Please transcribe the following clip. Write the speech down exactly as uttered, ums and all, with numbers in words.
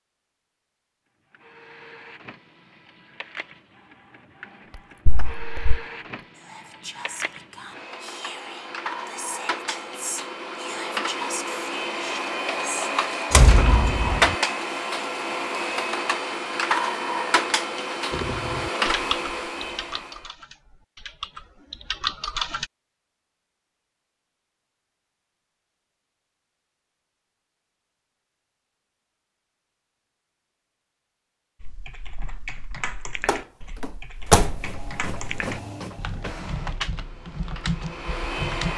(no speech)